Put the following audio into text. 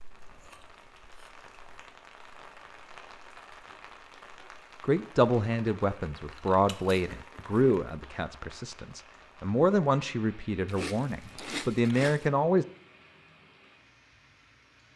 Great double-handed weapons with broad blading grew out of the cat's persistence, and more than once she repeated her warning, but the American always